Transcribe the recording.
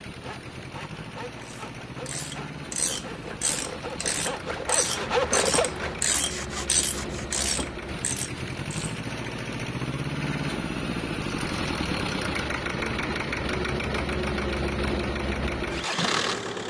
(no speech)